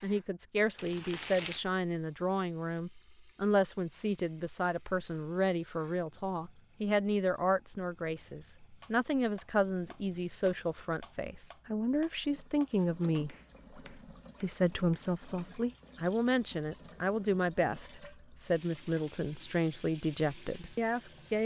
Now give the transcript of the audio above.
and he could scarcely be said to shine in the drawing-room, unless when seated beside a person ready for real talk. He had neither arts nor graces. Nothing of his cousin's easy social front face. "I wonder if she's thinking of me," he said to himself softly. "I will mention it. I will do my best," said Miss Middleton, strangely dejected. He asked